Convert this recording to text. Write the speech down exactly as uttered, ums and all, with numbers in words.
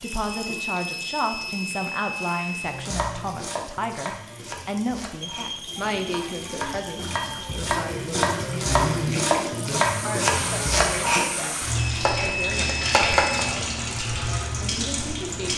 Deposit a charge of shot in some outlying section of Thomas the Tiger, and note the effect. My engagement for the present